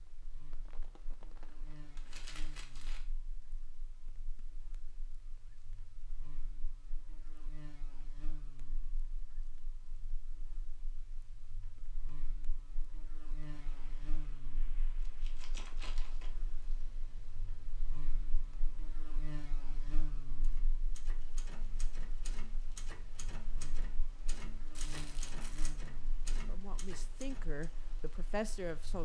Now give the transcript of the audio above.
Miss Thinker, the professor of